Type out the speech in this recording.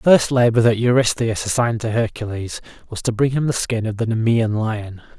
First labour that Eurystheus assigned to Hercules was to bring him the skin of the Nemean lion.